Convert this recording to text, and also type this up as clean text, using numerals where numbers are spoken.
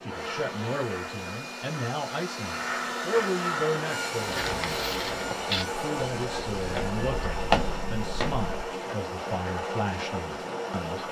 To the Shrek Norway team, and now Iceland. Where will you go next, Billy? And pulled out his sword and looked at it, then smiled as the fire flashed on it.